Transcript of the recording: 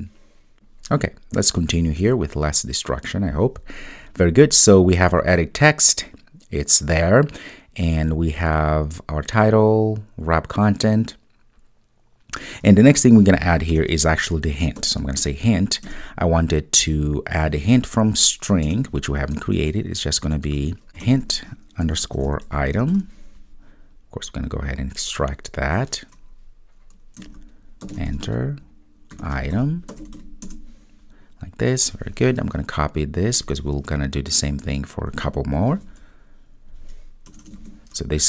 Okay, let's continue here with less distraction, I hope. Very good. So we have our edit text. It's there. And we have our title, wrap content. And the next thing we're going to add here is actually the hint. So I'm going to say hint. I wanted to add a hint from string, which we haven't created. It's just going to be hint underscore item. Of course, we're going to go ahead and extract that. Enter item. Like this. Very good. I'm going to copy this because we're going to do the same thing for a couple more. So this